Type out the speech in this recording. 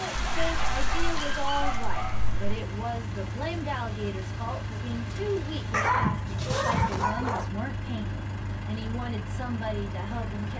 Sis, I see it was all right, but it was the blamed alligator's fault for being too weak in the past to fight the ones that weren't painted. And he wanted somebody to help him catch